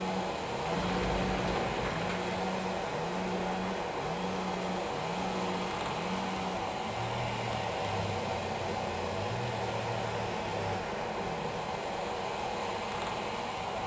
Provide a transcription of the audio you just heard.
(no speech)